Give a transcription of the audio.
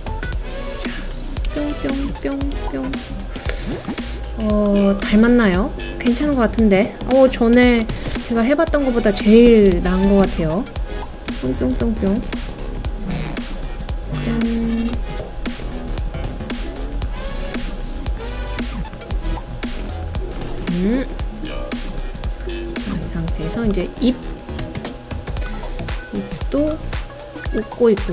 뿅뿅뿅뿅. 닮았나요? 괜찮은 것 같은데. 전에 제가 해봤던 것보다 제일 나은 것 같아요. 뿅뿅뿅뿅. 짠. 자, 이 상태에서 이제 입도 웃고 있고.